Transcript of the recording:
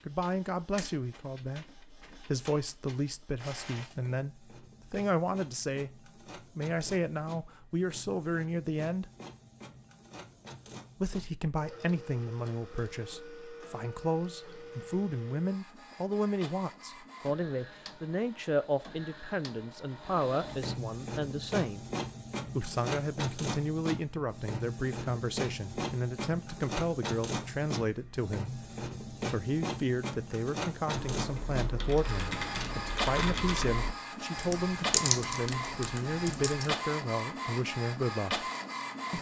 "Goodbye and God bless you," he called back, his voice the least bit husky, and then, "the thing I wanted to say, may I say it now? We are so very near the end." With it he can buy anything the money will purchase. Fine clothes, and food and women, all the women he wants. Accordingly, the nature of independence and power is one and the same. Usanga had been continually interrupting their brief conversation in an attempt to compel the girl to translate it to him, for he feared that they were concocting some plan to thwart him, but to quiet and appease him, she told him that the Englishman was merely bidding her farewell and wishing her good luck.